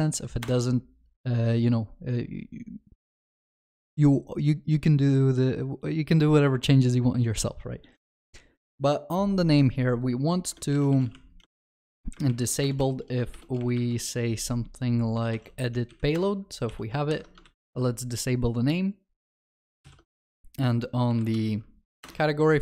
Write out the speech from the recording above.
if it doesn't, you can do whatever changes you want yourself, right? But on the name here, we want to disabled if we say something like edit payload. So if we have it, let's disable the name. And on the category,